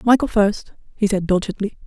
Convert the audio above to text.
"Michael first," he said doggedly.